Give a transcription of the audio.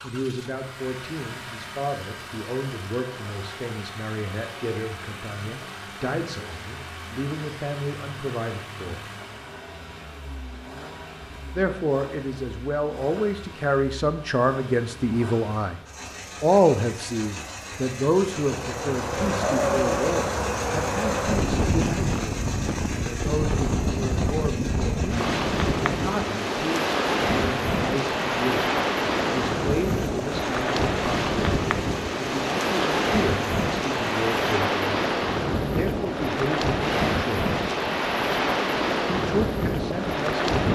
When he was about 14, his father, who owned and worked the most famous marionette theater in Catania, died suddenly, leaving the family unprovided for. Therefore, it is as well always to carry some charm against the evil eye. All have seen that those who have preferred peace before war have had peace with war, and that those who prefer war before peace have not had peace with war. Displayed in this therefore behave with